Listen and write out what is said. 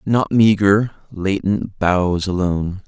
not meager, latent boughs alone.